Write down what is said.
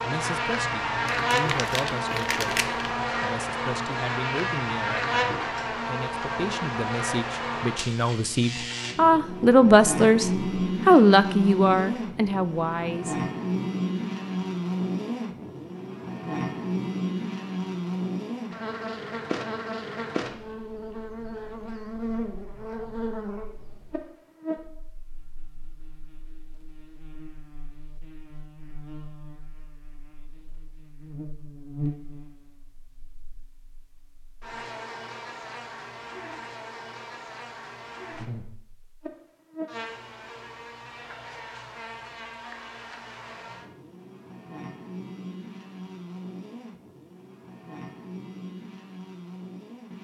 Mrs. Presty, only her daughters were choice. Mrs. Presty had been waiting near her in expectation of the message which she now received. Ah, little bustlers, how lucky you are, and how wise.